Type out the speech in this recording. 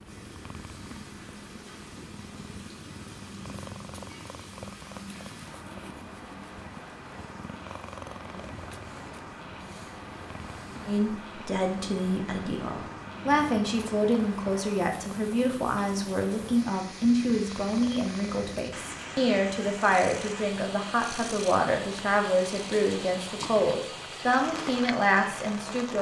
Dead to the ideal. Laughing, she floated in closer yet, till her beautiful eyes were looking up into his gloomy and wrinkled face. Near to the fire to drink of the hot pepper water the travelers had brewed against the cold. Thumb came at last and stooped